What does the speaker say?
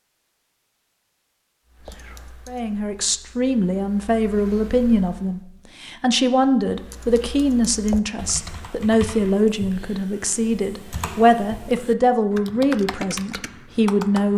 Betraying her extremely unfavourable opinion of them, and she wondered, with a keenness of interest that no theologian could have exceeded, whether, if the devil were really present, he would know